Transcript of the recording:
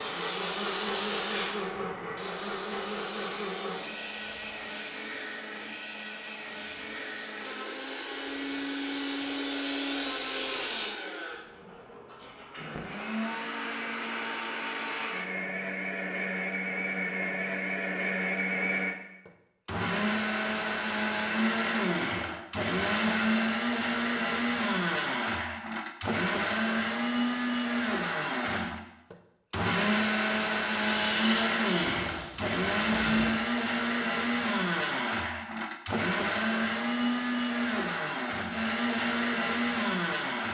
(no speech)